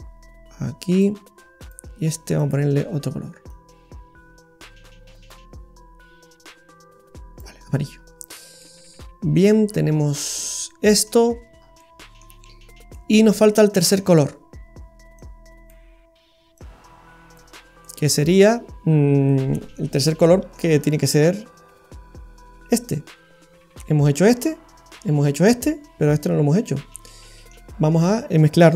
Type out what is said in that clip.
aquí, y este vamos a ponerle otro color. Vale, amarillo. Bien, tenemos esto y nos falta el tercer color, que sería el tercer color, que tiene que ser este. Hemos hecho este, pero este no lo hemos hecho. Vamos a mezclarlo.